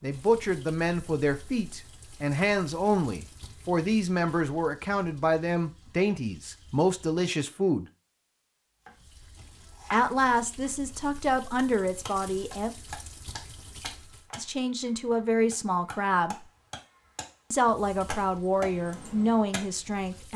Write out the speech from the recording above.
They butchered the men for their feet and hands only, for these members were accounted by them dainties, most delicious food. At last, this is tucked up under its body and is changed into a very small crab. He's out like a proud warrior, knowing his strength.